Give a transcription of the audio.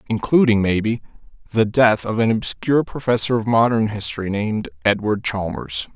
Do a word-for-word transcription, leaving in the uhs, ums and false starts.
including, maybe, the death of an obscure professor of modern history named Edward Chalmers.